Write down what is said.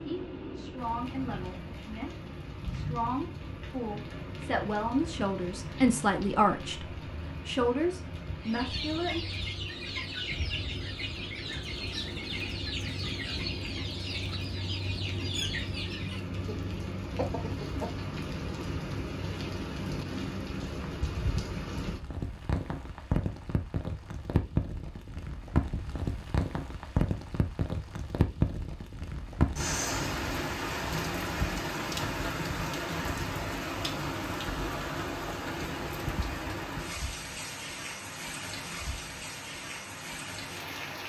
Keep strong and level. Neck, strong, full, set well on the shoulders, and slightly arched. Shoulders, muscular.